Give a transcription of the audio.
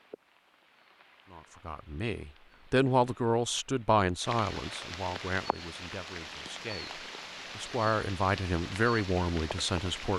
Not forgotten me. Then, while the girls stood by in silence, and while Grantley was endeavoring to escape, the squire invited him very warmly to send his portrait